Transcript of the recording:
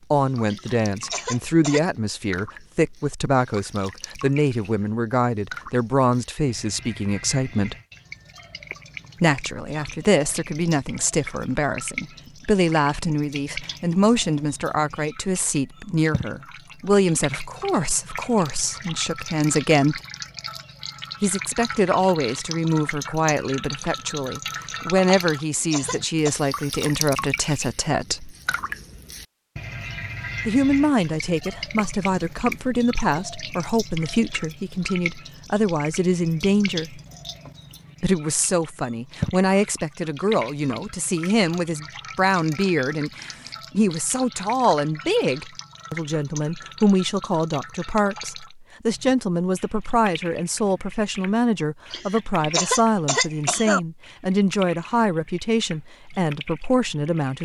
On went the dance, and through the atmosphere, thick with tobacco smoke, the native women were guided, their bronzed faces speaking excitement. Naturally, after this, there could be nothing stiff or embarrassing. Billy laughed in relief and motioned Mr. Arkwright to a seat near her. William said, of course, and shook hands again. He's expected always to remove her quietly but effectually, whenever he sees that she is likely to interrupt a tete-a-tete. The human mind, I take it, must have either comfort in the past or hope in the future, he continued. Otherwise it is in danger. But it was so funny when I expected a girl, to see him with his brown beard, and he was so tall and big. Little gentleman, whom we shall call Dr. Parks. This gentleman was the proprietor and sole professional manager of a private asylum for the insane, and enjoyed a high reputation and a proportionate amount of